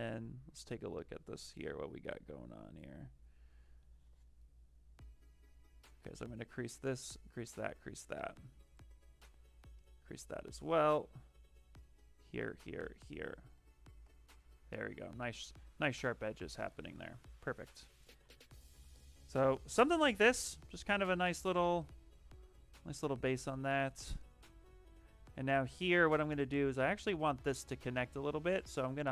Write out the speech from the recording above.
And let's take a look at this here, what we got going on here. Okay, so I'm going to crease this, crease that, crease that. Crease that as well. Here, here, here. There we go. Nice sharp edges happening there. Perfect. So something like this, just kind of a nice little base on that. And now here, what I'm going to do is I actually want this to connect a little bit, so I'm going to